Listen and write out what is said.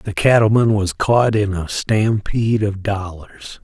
The cattleman was caught in a stampede of dollars.